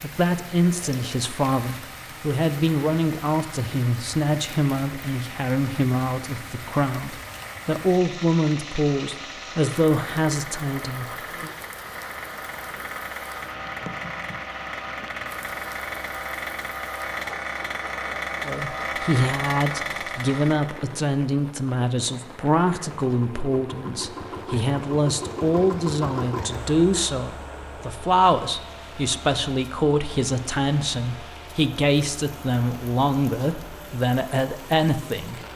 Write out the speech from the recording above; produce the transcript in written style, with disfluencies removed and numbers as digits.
At that instant his father, who had been running after him, snatched him up and carried him out of the crowd. The old woman paused, as though hesitating. He had given up attending to matters of practical importance. He had lost all desire to do so. The flowers especially caught his attention. He gazed at them longer than at anything